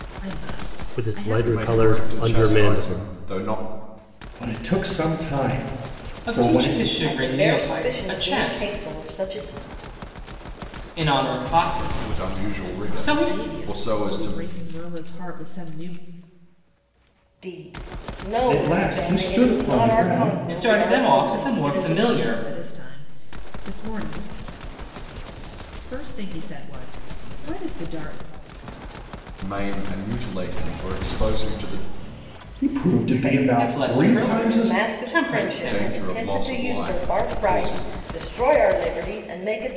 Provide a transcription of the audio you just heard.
with its lighter colored undermand. Though not. But it took some time. Of teaching the shivering neophytes a chant in honor of Bacchus. With unusual rigor. So as to breaking Roma's heart with some new deed. No, at last he stood upon the ground. Started them off with the more familiar. This morning, first thing he said was, "What is the dirt?" Maim and mutilate him or expose him to the... He proved to be about 3 times as temperate. Danger of loss of life. Destroy our liberties and make it